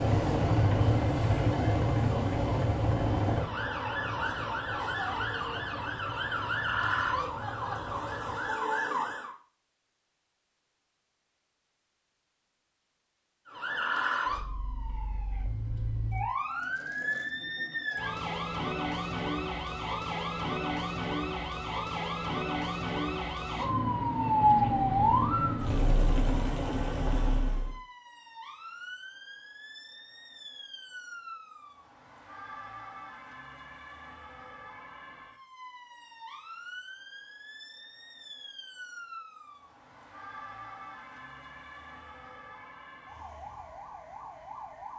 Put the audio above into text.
(no speech)